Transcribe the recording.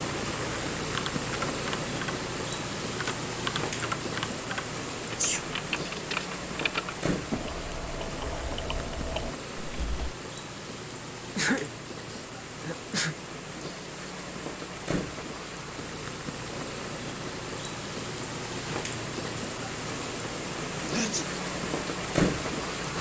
(no speech)